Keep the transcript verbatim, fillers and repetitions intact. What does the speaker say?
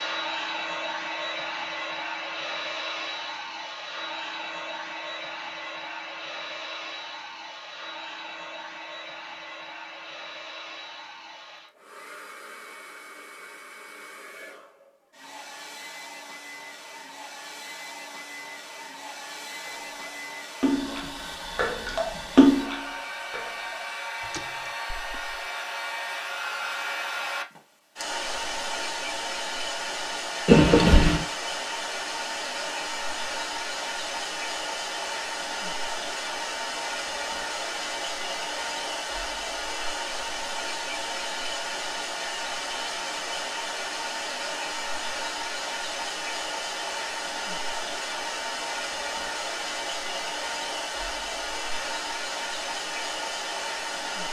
(no speech)